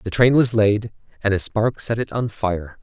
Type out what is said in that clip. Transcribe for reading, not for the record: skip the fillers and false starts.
The train was laid, and a spark set it on fire.